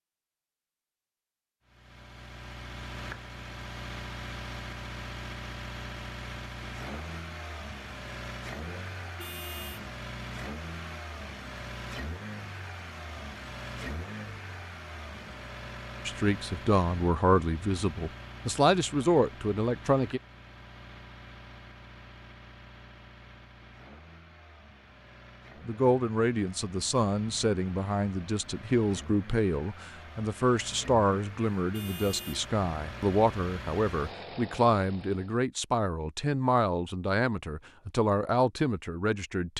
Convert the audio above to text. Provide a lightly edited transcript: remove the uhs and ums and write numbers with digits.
Streaks of dawn were hardly visible. The slightest resort to an electronic The golden radiance of the sun setting behind the distant hills grew pale, and the first stars glimmered in the dusky sky. The water, however, we climbed in a great spiral 10 miles in diameter until our altimeter registered